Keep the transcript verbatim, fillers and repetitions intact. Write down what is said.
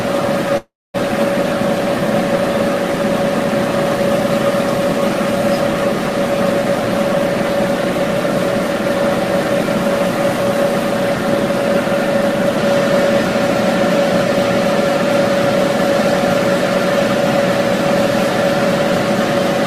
(no speech)